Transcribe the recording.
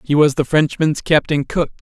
He was the Frenchman's Captain Cook,